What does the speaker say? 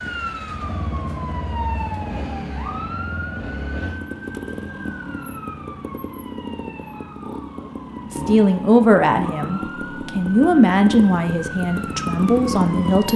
Stealing over at him, can you imagine why his hand trembles on the hilt